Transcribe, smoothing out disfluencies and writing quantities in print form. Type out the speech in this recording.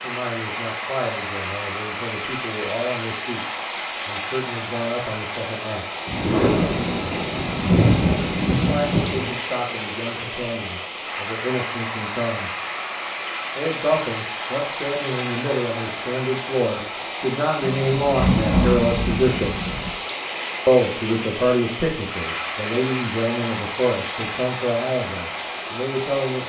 Mine was not quiet again, however, until the people were all on their feet and the curtain had gone up on the second night. The quiet didn't stop in his young companions or their inner-thinking tongues. Ed Dawkins, left standing in the middle of his stranded floor, could not remain long in that perilous position. To which a party of picnickers, the ladies and gentlemen of the forest, had come for a holiday, and they were telling us